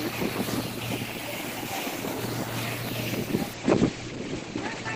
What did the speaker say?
(no speech)